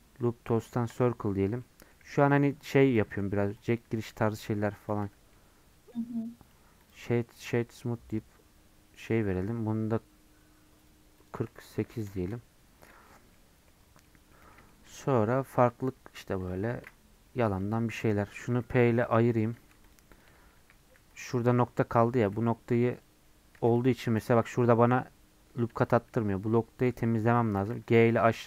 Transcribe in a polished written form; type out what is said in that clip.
Loop Toast'tan Circle diyelim. Şu an hani şey yapıyorum biraz. Jack giriş tarzı şeyler falan. Shade Smooth deyip şey verelim. Bunu da 48 diyelim. Sonra farklılık işte böyle yalandan bir şeyler. Şunu P ile ayırayım. Şurada nokta kaldı ya. Bu noktayı olduğu için mesela bak şurada bana loop kat attırmıyor. Bu noktayı temizlemem lazım. G ile